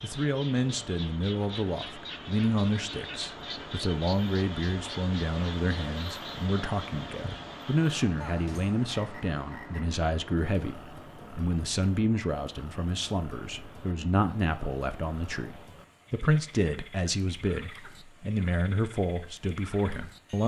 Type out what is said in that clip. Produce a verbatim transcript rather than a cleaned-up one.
The three old men stood in the middle of the loft, leaning on their sticks, with their long gray beards flowing down over their hands, and were talking together. But no sooner had he lain himself down than his eyes grew heavy, and when the sunbeams roused him from his slumbers, there was not an apple left on the tree. The prince did as he was bid, and the mariner full stood before him.